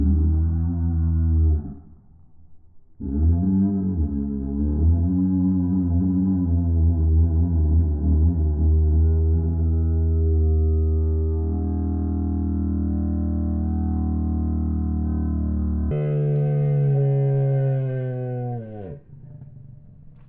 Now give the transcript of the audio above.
(no speech)